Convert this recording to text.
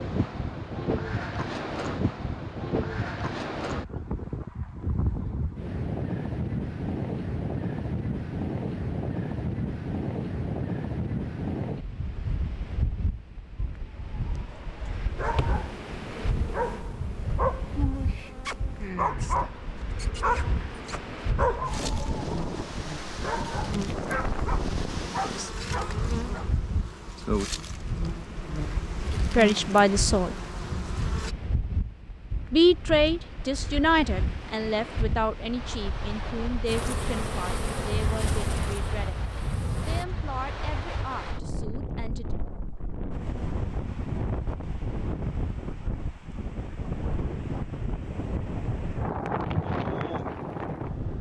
Perished by the sword. Betrayed, disunited, and left without any chief in whom they could confide, they were bitterly dreaded. They employed every art to soothe and to